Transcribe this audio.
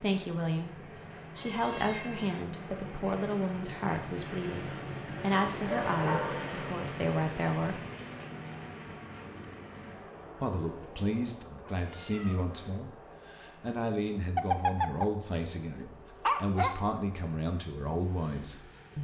"Thank you, William." She held out her hand, but the poor little woman's heart was bleeding, and as for her eyes, of course they were at their work. Mother looked pleased and glad to see me once more, and Aileen had got on her old face again, and was partly come round to her old ways.